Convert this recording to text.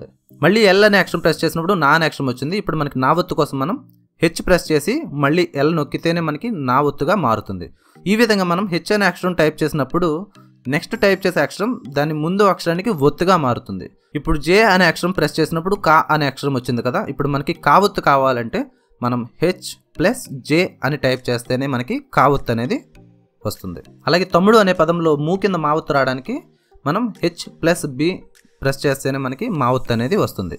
మళ్ళీ ఎల్ అనే అక్షరం ప్రెస్ చేసినప్పుడు నా అనే అక్షరం వచ్చింది. ఇప్పుడు మనకి నా ఒత్తు కోసం మనం హెచ్ ప్రెస్ చేసి మళ్ళీ ఎల్ నొక్కితేనే మనకి నా ఒత్తుగా మారుతుంది. ఈ విధంగా మనం హెచ్ అనే అక్షరం టైప్ చేసినప్పుడు నెక్స్ట్ టైప్ చేసే అక్షరం దాని ముందు అక్షరానికి ఒత్తుగా మారుతుంది. ఇప్పుడు జే అనే అక్షరం ప్రెస్ చేసినప్పుడు కా అనే అక్షరం వచ్చింది కదా. ఇప్పుడు మనకి కా ఒత్తు కావాలంటే మనం హెచ్ ప్లస్ జే అని టైప్ చేస్తేనే మనకి కా ఒత్తు అనేది వస్తుంది. అలాగే తమ్ముడు అనే పదంలో మూ కింద మా ఒత్తు రావడానికి మనం హెచ్ ప్లస్ బి ప్రెస్ చేస్తేనే మనకి మా ఒత్తు అనేది వస్తుంది.